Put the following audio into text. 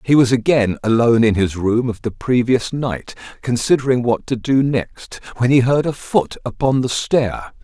He was again alone in his room of the previous night, considering what to do next, when he heard a foot upon the stair.